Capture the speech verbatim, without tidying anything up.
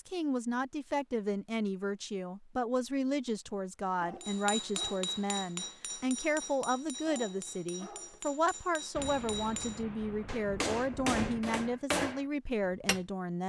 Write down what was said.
king was not defective in any virtue, but was religious towards God, and righteous towards men, and careful of the good of the city. For what part soever wanted to be repaired or adorned, he magnificently repaired and adorned them.